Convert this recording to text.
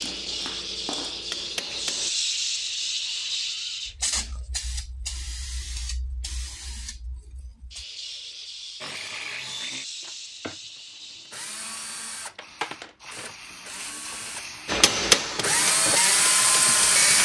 (no speech)